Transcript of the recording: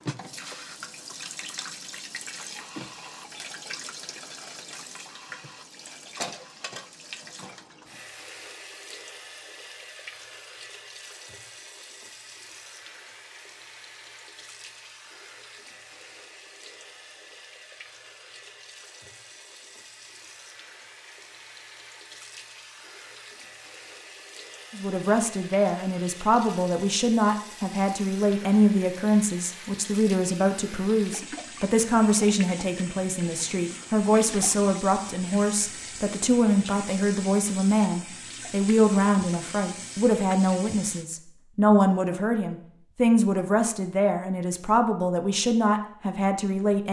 Would have rested there, and it is probable that we should not have had to relate any of the occurrences which the reader is about to peruse. But this conversation had taken place in the street. Her voice was so abrupt and hoarse that the two women thought they heard the voice of a man. They wheeled round in affright. Would have had no witnesses. No one would have heard him. Things would have rested there, and it is probable that we should not have had to relate